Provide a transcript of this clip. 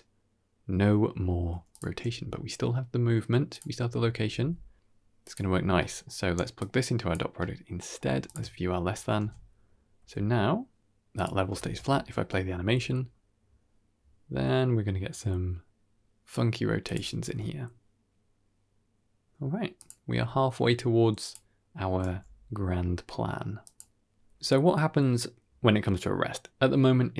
No more rotation, but we still have the movement. We still have the location. It's going to work nice. So let's plug this into our dot product instead. Let's view our less than. So now that level stays flat. If I play the animation, then we're going to get some funky rotations in here. All right, we are halfway towards our grand plan. So what happens when it comes to a rest? At the moment,